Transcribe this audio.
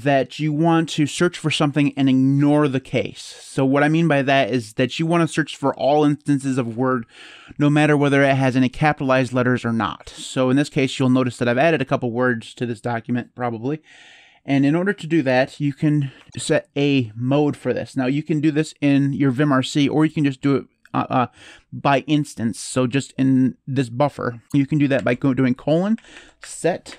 that you want to search for something and ignore the case. So what I mean by that is that you want to search for all instances of Word, no matter whether it has any capitalized letters or not. So in this case, you'll notice that I've added a couple words to this document, probably. And in order to do that, you can set a mode for this. Now, you can do this in your vimrc, or you can just do it by instance. So just in this buffer, you can do that by doing : set